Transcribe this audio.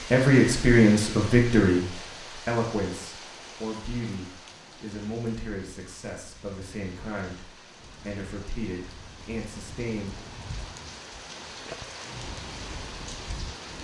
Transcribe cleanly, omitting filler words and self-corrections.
Every experience of victory, eloquence, or beauty is a momentary success of the same kind, and if repeated and sustained,